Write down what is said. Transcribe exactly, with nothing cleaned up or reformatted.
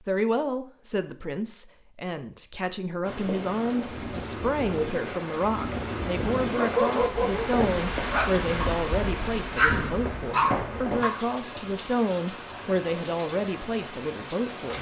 "Very well," said the prince, and, catching her up in his arms, he sprang with her from the rock. They bore her across to the stone, where they had already placed a little boat for her. Bore her across to the stone, where they had already placed a little boat for her.